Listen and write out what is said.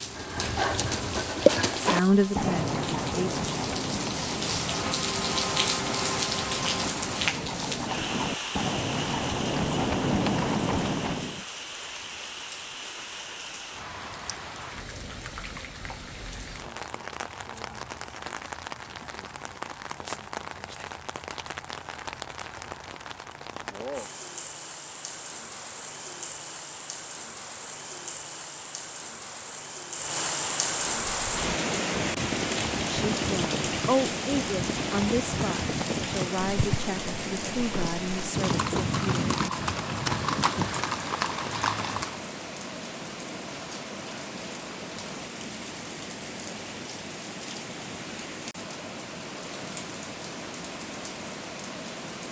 Sound of the pen as it pastes. O Aegis, on this spot shall rise a chapel to the true God and the servants of Peter.